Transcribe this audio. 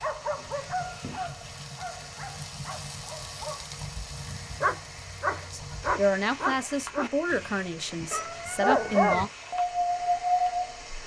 There are now classes for border carnations set up in law.